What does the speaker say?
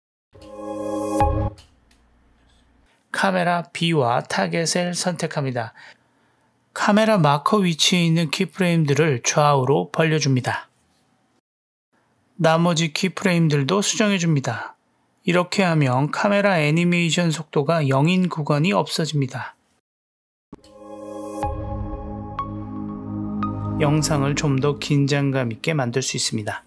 카메라 B와 타겟을 선택합니다. 카메라 마커 위치에 있는 키프레임들을 좌우로 벌려줍니다. 나머지 키프레임들도 수정해줍니다. 이렇게 하면 카메라 애니메이션 속도가 0인 구간이 없어집니다. 영상을 좀 더 긴장감 있게 만들 수 있습니다.